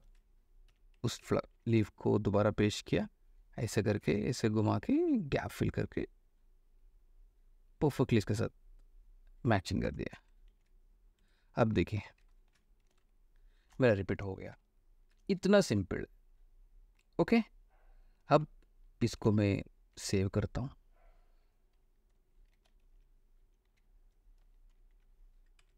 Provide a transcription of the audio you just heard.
उस लीफ को दोबारा पेश किया, ऐसे करके ऐसे घुमा के गैप फिल करके परफेक्टली इसके साथ मैचिंग कर दिया। अब देखिए मेरा रिपीट हो गया, इतना सिंपल। ओके, अब इसको मैं सेव करता हूँ।